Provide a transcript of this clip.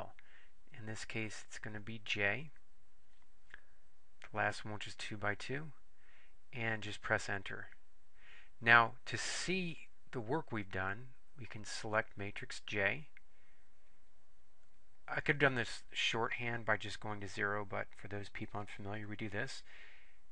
In this case, it's going to be J. The last one, which is 2 by 2, and just press enter. Now, to see the work we've done, we can select matrix J. I could have done this shorthand by just going to 0, but for those people unfamiliar, we do this.